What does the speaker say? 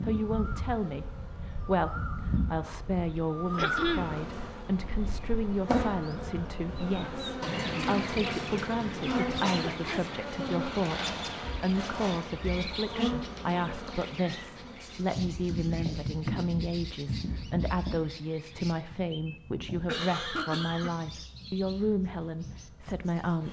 So you won't tell me? Well, I'll spare your woman's pride, and construing your silence into yes, I'll take it for granted that I was the subject of your thoughts, and the cause of your affliction. I ask but this, let me be remembered in coming ages, and add those years to my fame which you have wrecked from my life. Your room, Helen, said my aunt,